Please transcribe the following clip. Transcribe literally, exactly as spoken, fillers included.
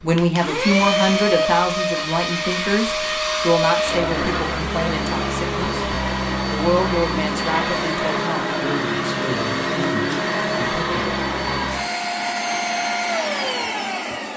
When we have a few more hundred of thousands of enlightened thinkers who will not stay where people complain and talk sickness, the world will advance rapidly toward health.